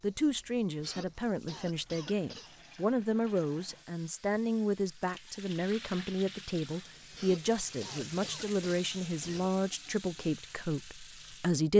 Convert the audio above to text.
The two strangers had apparently finished their game. One of them arose, and standing with his back to the merry company at the table, he adjusted with much deliberation his large triple-caped coat. As he did